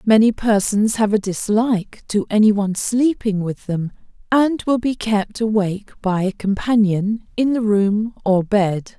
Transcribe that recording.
Many persons have a dislike to anyone sleeping with them and will be kept awake by a companion in the room or bed.